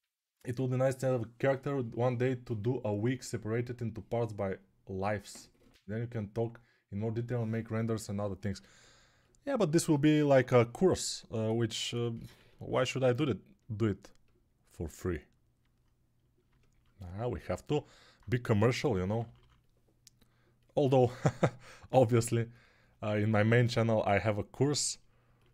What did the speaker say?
It would be nice to have a character one day to do a week separated into parts by lives. Then you can talk in more detail and make renders and other things. Yeah, but this will be like a course, which why should I do it for free? We have to be commercial, you know. Although, obviously, in my main channel I have a course